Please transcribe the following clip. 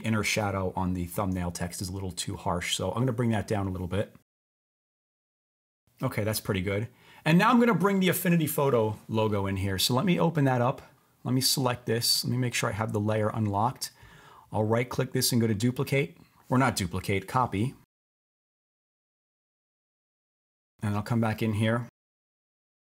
inner shadow on the thumbnail text is a little too harsh. So I'm going to bring that down a little bit. Okay, that's pretty good. And now I'm going to bring the Affinity Photo logo in here. So let me open that up. Let me select this. Let me make sure I have the layer unlocked. I'll right click this and go to duplicate, or not duplicate, copy. And I'll come back in here.